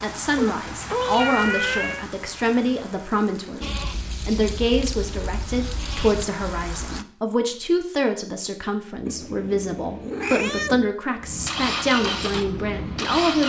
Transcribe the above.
At sunrise, all were on the shore at the extremity of the promontory, and their gaze was directed towards the horizon, of which 2/3 of the circumference were visible. But the thunder crack spat down a flaming brand, and all of them